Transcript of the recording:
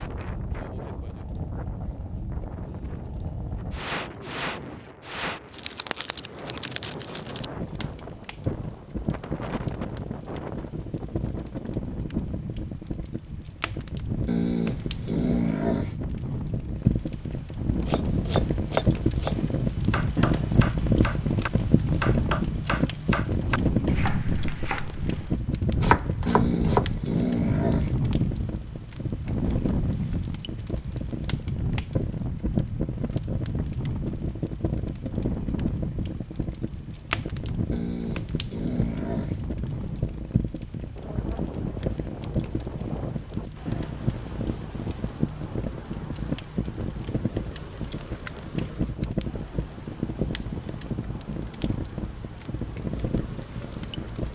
Banyak kan banyak.